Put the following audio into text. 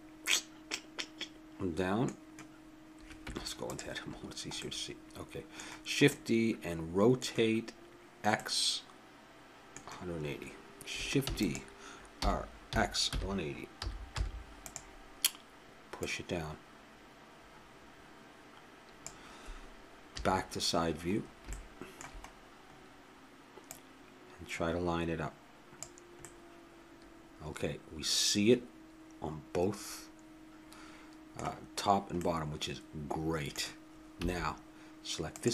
And down. Let's go into that mode. It's easier to see. Okay. Shift D and rotate X 180. Shift D, R, X 180. Push it down. Back to side view. And try to line it up. Okay, we see it on both top and bottom, which is great. Now, select this